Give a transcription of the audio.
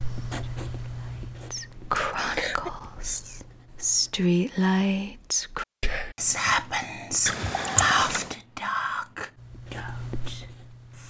Chronicles. Streetlight. This happens after dark. Don't